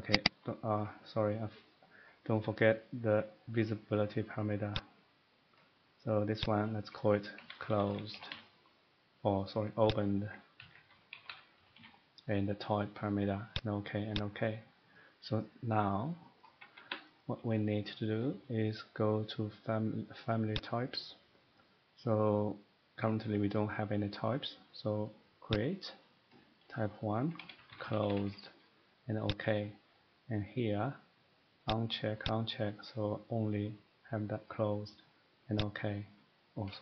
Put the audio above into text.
Okay, sorry, don't forget the visibility parameter. So this one, let's call it closed, or sorry, opened, and the type parameter, and OK. So now what we need to do is go to family types. So currently we don't have any types, so create type 1, closed, and OK. And here uncheck, so only have that closed, and OK. Also